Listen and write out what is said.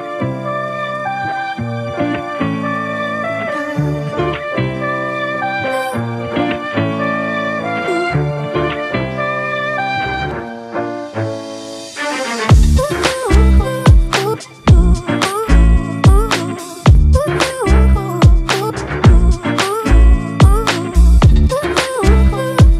(no speech)